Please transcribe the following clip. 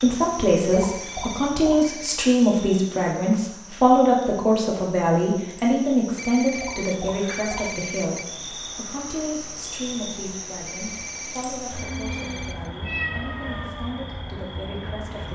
In some places, a continuous stream of these fragments followed up the course of a valley and even extended to the very crest of the hill. A continuous stream of these fragments followed up the course of a valley and even extended to the very crest of the